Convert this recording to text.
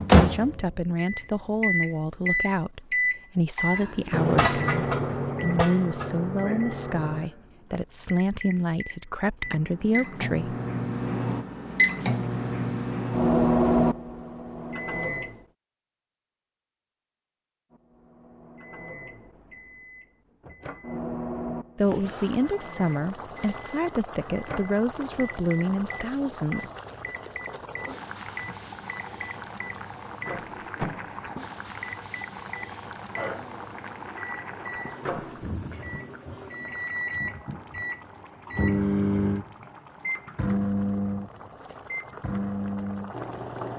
He jumped up and ran to the hole in the wall to look out, and he saw that the hour had come, and the moon was so low in the sky that its slanting light had crept under the oak tree. Though it was the end of summer, inside the thicket the roses were blooming in thousands.